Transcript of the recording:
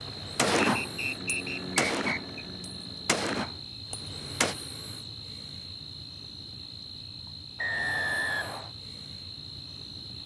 (no speech)